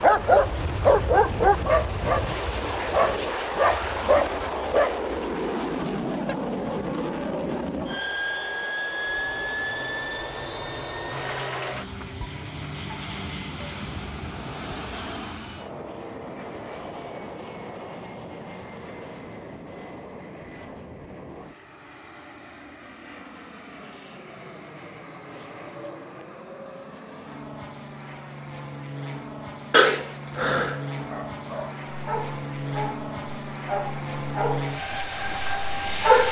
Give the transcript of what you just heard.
(no speech)